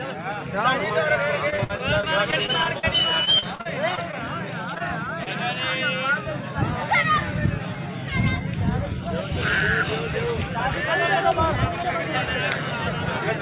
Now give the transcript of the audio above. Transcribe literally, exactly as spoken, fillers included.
(no speech)